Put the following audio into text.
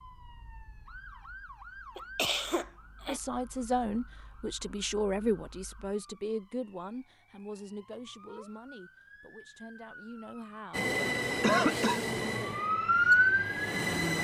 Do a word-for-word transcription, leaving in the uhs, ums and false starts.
Besides his own, which to be sure everybody supposed to be a good one, and was as negotiable as money, but which turned out you know how.